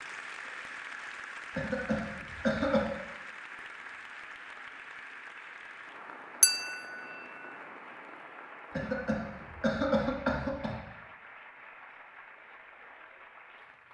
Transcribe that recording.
(no speech)